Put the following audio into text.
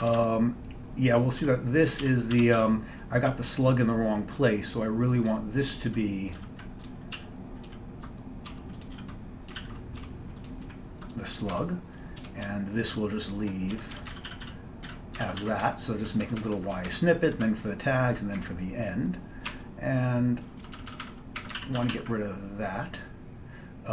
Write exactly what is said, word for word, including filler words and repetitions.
Um, yeah, we'll see that this is the, um, I got the slug in the wrong place, so I really want this to be the slug, and this will just leave as that. So just make a little Y snippet, then for the tags, and then for the end. And I want to get rid of that.